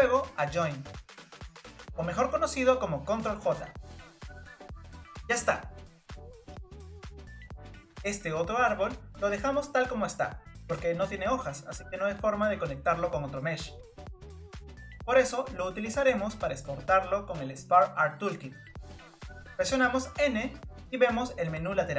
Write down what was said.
Luego a Join, o mejor conocido como Control J. Ya está. Este otro árbol lo dejamos tal como está, porque no tiene hojas, así que no hay forma de conectarlo con otro mesh. Por eso lo utilizaremos para exportarlo con el Spark Art Toolkit. Presionamos N y vemos el menú lateral.